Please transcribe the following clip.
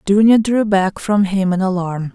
Dunya drew back from him in alarm.